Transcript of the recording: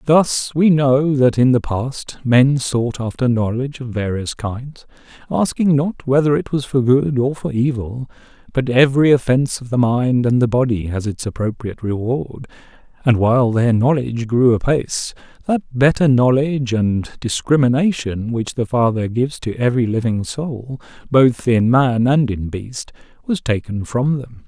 Thus we know that in the past men sought after knowledge of various kinds, asking not whether it was for good or for evil, but every offence of the mind and the body has its appropriate reward, and while their knowledge grew apace, that better knowledge and discrimination which the Father gives to every living soul, both in man and in beast, was taken from them.